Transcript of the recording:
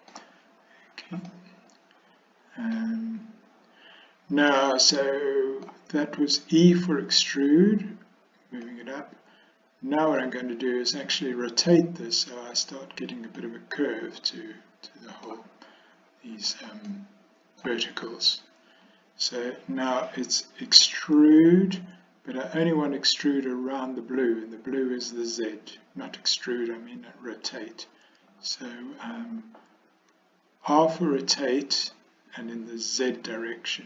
Okay. Now, so that was E for extrude, moving it up. Now what I'm going to do is actually rotate this so I start getting a bit of a curve to the whole, these verticals. So now it's extrude, but I only want to extrude around the blue, and the blue is the Z, not extrude, I mean rotate. So R for rotate, and in the Z direction.